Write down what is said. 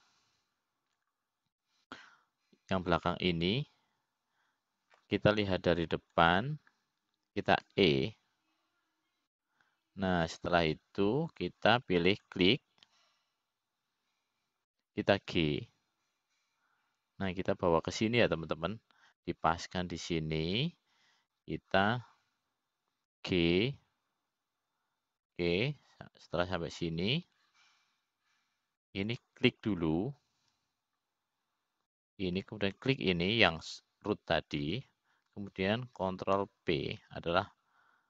Yang belakang ini, kita lihat dari depan, kita E. Nah, setelah itu kita pilih klik, kita G. Nah, kita bawa ke sini ya teman-teman. Dipaskan di sini, kita G. Oke, setelah sampai sini, ini klik dulu. Ini kemudian klik ini yang root tadi. Kemudian Ctrl P adalah